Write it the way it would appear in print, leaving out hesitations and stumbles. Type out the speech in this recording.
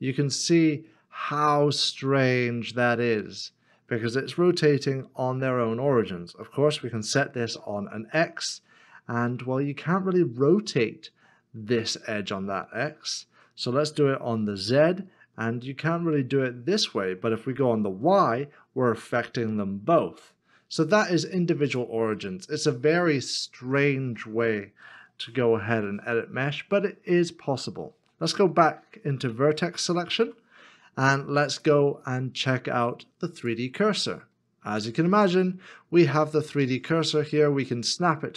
you can see how strange that is, because it's rotating on their own origins. Of course, we can set this on an X, and well, you can't really rotate this edge on that X. So let's do it on the Z, and you can't really do it this way, but if we go on the Y, we're affecting them both. So that is individual origins. It's a very strange way to go ahead and edit mesh, but it is possible. Let's go back into vertex selection, and let's go and check out the 3D cursor. As you can imagine, we have the 3D cursor here. We can snap it